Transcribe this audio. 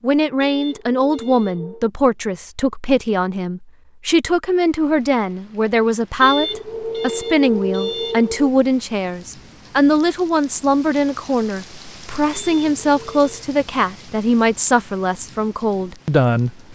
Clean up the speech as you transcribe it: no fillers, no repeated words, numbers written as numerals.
When it rained, an old woman, the portress, took pity on him. She took him into her den, where there was a pallet, a spinning wheel, and 2 wooden chairs, and the little one slumbered in a corner, pressing himself close to the cat that he might suffer less from cold. Done.